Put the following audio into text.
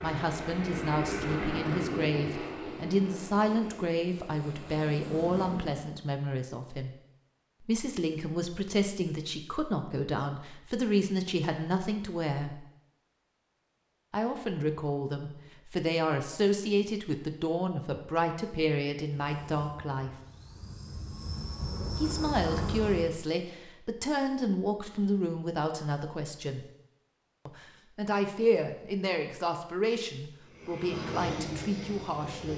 My husband is now sleeping in his grave, and in the silent grave I would bury all unpleasant memories of him. Mrs. Lincoln was protesting that she could not go down for the reason that she had nothing to wear. I often recall them, for they are associated with the dawn of a brighter period in my dark life. He smiled curiously, but turned and walked from the room without another question. And I fear, in their exasperation, will be inclined to treat you harshly.